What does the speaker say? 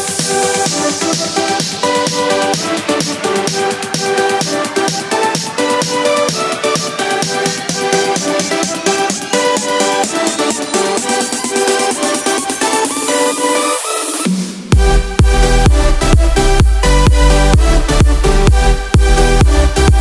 (no speech)